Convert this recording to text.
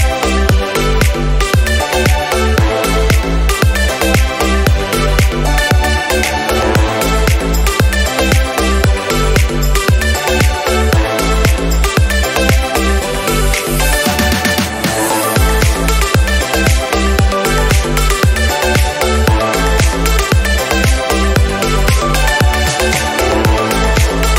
(no speech)